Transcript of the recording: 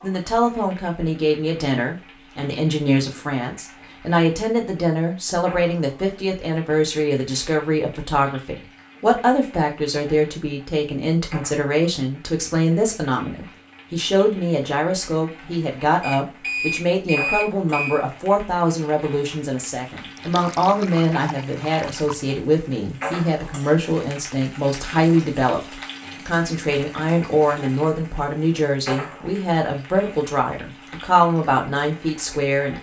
Then the telephone company gave me a dinner, and the engineers of France, and I attended the dinner celebrating the 50th anniversary of the discovery of photography. What other factors are there to be taken into consideration to explain this phenomenon? He showed me a gyroscope he had got up, which made the incredible number of 4,000 revolutions in a second. Among all the men I have had associated with me, he had the commercial instinct most highly developed. Concentrating iron ore in the northern part of New Jersey, we had a vertical dryer, a column about 9 feet square and